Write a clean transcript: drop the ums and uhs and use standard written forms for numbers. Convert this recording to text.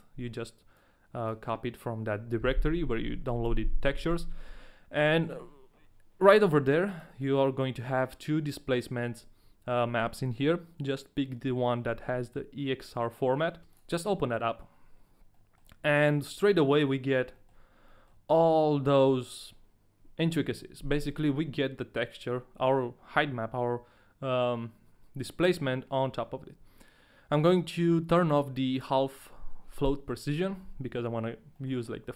You just copy it from that directory where you downloaded textures, and right over there you are going to have 2 displacement maps in here. Just pick the one that has the EXR format. Just open that up, and straight away we get all those intricacies. Basically we get the texture, our height map, our displacement on top of it. I'm going to turn off the half float precision because I want to use like the